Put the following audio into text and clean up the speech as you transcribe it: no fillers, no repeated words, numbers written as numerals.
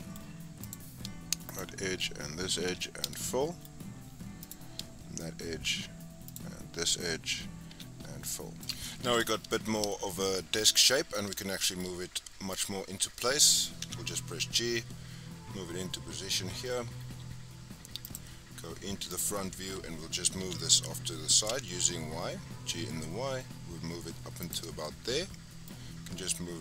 That edge and this edge and fill. And that edge and this edge and fill. Now we got a bit more of a desk shape and we can actually move it much more into place. We'll just press G, move it into position here, go into the front view, and we'll just move this off to the side using Y. G in the Y, we'll move it up into about there. You can just move